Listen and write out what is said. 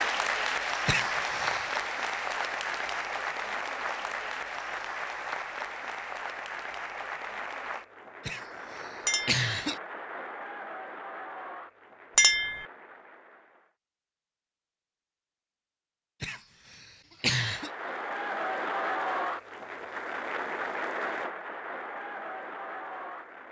(no speech)